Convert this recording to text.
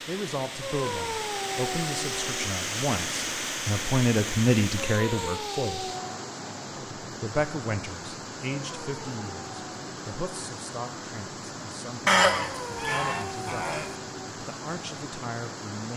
They resolved to build one, opened the subscription at once, and appointed a committee to carry the work forward. Rebecca Winters, aged 50 years, the hoofs of stock tranks and some added into the arch of the tire remained